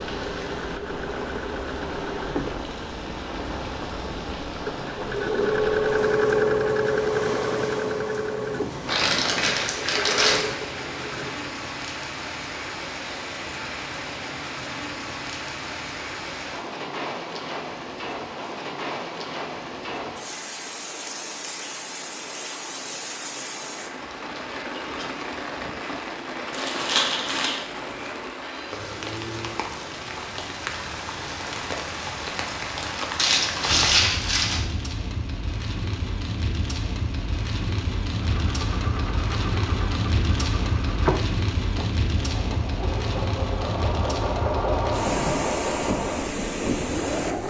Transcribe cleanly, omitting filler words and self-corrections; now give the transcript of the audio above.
(no speech)